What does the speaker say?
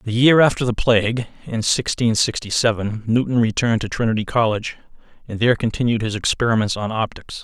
The year after the plague, in 1667, Newton returned to Trinity College, and there continued his experiments on optics.